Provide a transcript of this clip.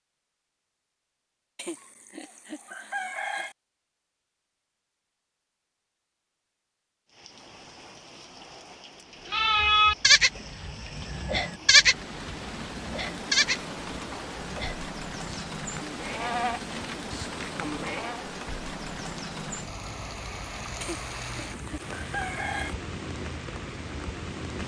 (no speech)